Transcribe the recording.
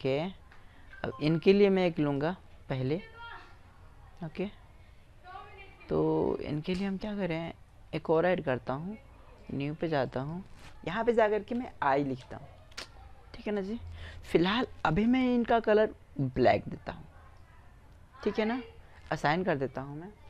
Okay, अब इनके लिए मैं एक लूँगा पहले। ओके, तो इनके लिए हम क्या करें, एक और ऐड करता हूँ, न्यू पे जाता हूँ, यहाँ पे जाकर के मैं आई लिखता हूँ, ठीक है ना जी। फ़िलहाल अभी मैं इनका कलर ब्लैक देता हूँ, ठीक है ना, असाइन कर देता हूँ मैं।